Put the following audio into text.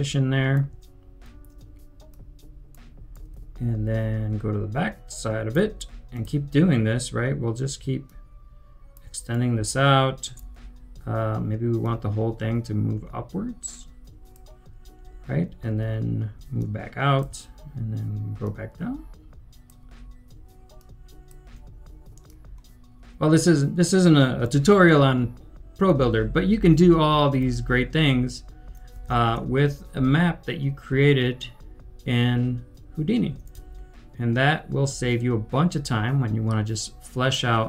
there. And then go to the back side of it and keep doing this, right? We'll just keep extending this out. Maybe we want the whole thing to move upwards, right? And then move back out and then go back down. Well, this isn't a tutorial on ProBuilder, but you can do all these great things with a map that you created in Houdini. And that will save you a bunch of time when you want to just flesh out